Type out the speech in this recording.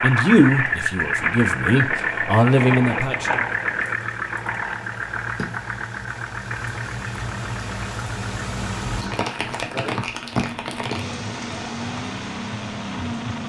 And you, if you will forgive me, are living in the patchwork.